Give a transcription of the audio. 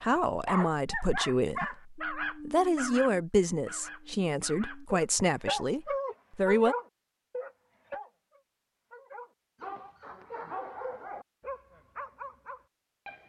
How am I to put you in? That is your business, she answered, quite snappishly. Very well.